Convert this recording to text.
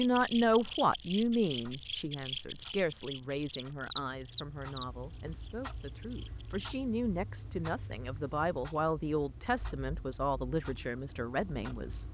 "I do not know what you mean," she answered, scarcely raising her eyes from her novel, and spoke the truth, for she knew next to nothing of the Bible, while the Old Testament was all the literature Mr. Redmain was